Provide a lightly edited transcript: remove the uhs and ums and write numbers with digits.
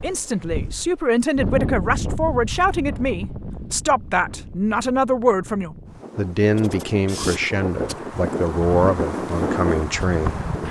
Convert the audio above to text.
Instantly, Superintendent Whitaker rushed forward, shouting at me, "Stop that! Not another word from you!" The din became crescendo, like the roar of an oncoming train.